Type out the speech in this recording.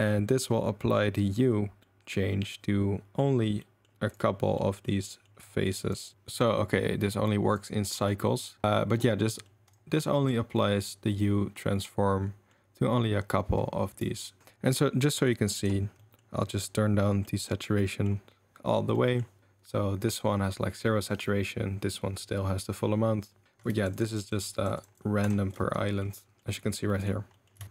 and this will apply the hue change to only a couple of these faces. So okay, this only works in cycles, but yeah, this only applies the hue transform to only a couple of these. And so just so you can see, I'll just turn down the saturation all the way. So this one has like 0 saturation, this one still has the full amount. But yeah, this is just random per island, as you can see right here.